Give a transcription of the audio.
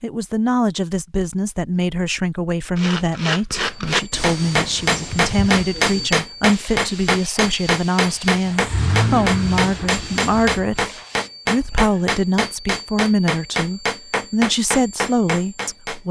It was the knowledge of this business that made her shrink away from me that night, when she told me that she was a contaminated creature, unfit to be the associate of an honest man. Oh, Margaret, Margaret. Ruth Powlett did not speak for a minute or two, and then she said slowly,